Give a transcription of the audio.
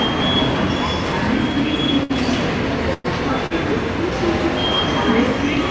(no speech)